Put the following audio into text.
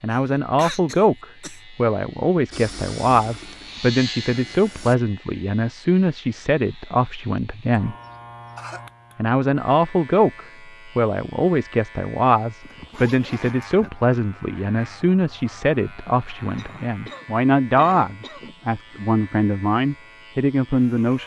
and I was an awful goke. Well, I always guessed I was, but then she said it so pleasantly, and as soon as she said it, off she went again. And I was an awful goke. Well, I always guessed I was, but then she said it so pleasantly, and as soon as she said it, off she went again. Why not dog? Asked one friend of mine, hitting upon the notion